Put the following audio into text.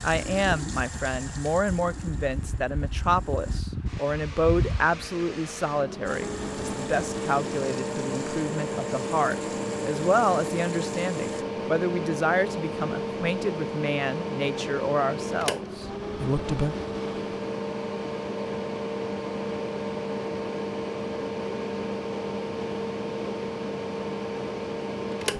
I am, my friend, more and more convinced that a metropolis, or an abode absolutely solitary, is the best calculated for the improvement of the heart, as well as the understanding, whether we desire to become acquainted with man, nature, or ourselves. You looked a bit.